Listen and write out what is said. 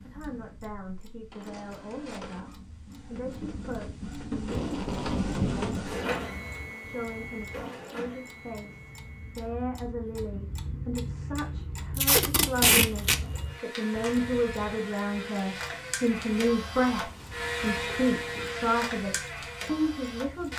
turn that down to keep the veil all the way down. And then she's put showing him his face, fair as a lily, and with such perfect loveliness that the men who were gathered round her seemed to lose breath and speak at sight of it. Seemed as little